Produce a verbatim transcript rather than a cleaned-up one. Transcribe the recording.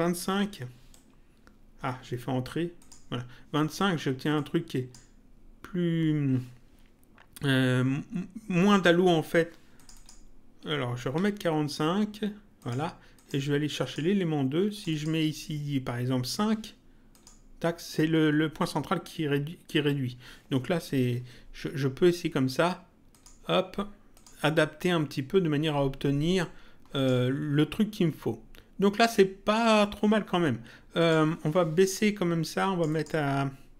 vingt-cinq. Ah, j'ai fait entrer. Voilà. vingt-cinq, j'obtiens un truc qui est plus... Euh, moins d'allo en fait. Alors, je vais remettre quarante-cinq. Voilà. Et je vais aller chercher l'élément deux. Si je mets ici, par exemple, cinq, c'est le, le point central qui réduit. Qui réduit. Donc là, c'est, je, je peux essayer comme ça. Hop. Adapter un petit peu de manière à obtenir euh, le truc qu'il me faut. Donc là, c'est pas trop mal quand même. Euh, on va baisser quand même ça. On va mettre à